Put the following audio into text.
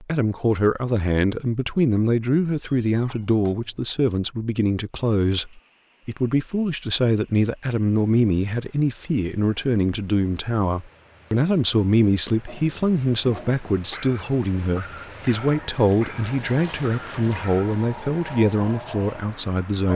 Adam caught her other hand, and between them they drew her through the outer door which the servants were beginning to close. It would be foolish to say that neither Adam nor Mimi had any fear in returning to Doom Tower. When Adam saw Mimi slip, he flung himself backwards, still holding her. His weight told, and he dragged her up from the hole, and they fell together on the floor outside the zone.